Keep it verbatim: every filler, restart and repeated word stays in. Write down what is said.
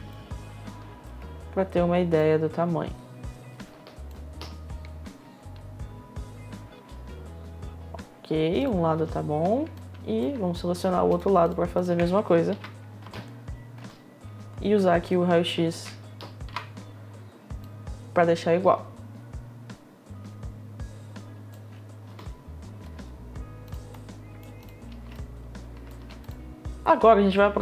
para ter uma ideia do tamanho. Ok, um lado tá bom. E vamos selecionar o outro lado para fazer a mesma coisa. E usar aqui o raio-x para deixar igual. Agora a gente vai